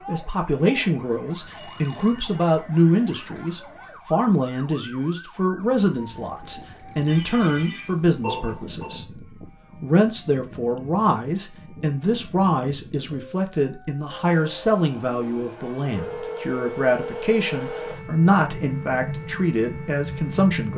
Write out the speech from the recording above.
As population grows, in groups about new industries, farmland is used for residence lots and in turn for business purposes. Rents therefore rise, and this rise is reflected in the higher selling value of the land. Pure gratification are not, in fact, treated as consumption goods.